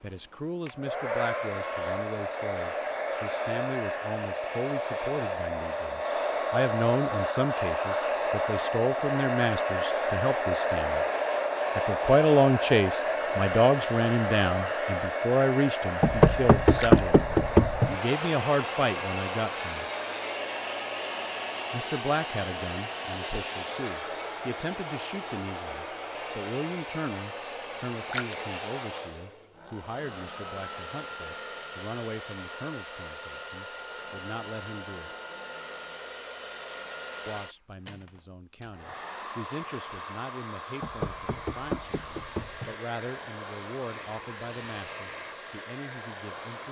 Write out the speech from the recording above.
that as cruel as Mr. Black was to runaway slaves, his family was almost wholly supported by Negroes. I have known, in some cases, that they stole from their masters to help this family. After quite a long chase, my dogs ran him down, and before I reached him, he killed several of them. He gave me a hard fight when I got to him. Mr. Black had a gun and a pistol too. He attempted to shoot the Negroes, but William Turner, Colonel Singleton's overseer, who hired Mr. Black to hunt Buck to run away from the Colonel's plantation, would not let him do it. Watched by men of his own county, whose interest was not in the hatefulness of the crime committed, but rather in the reward offered by the master to any who could give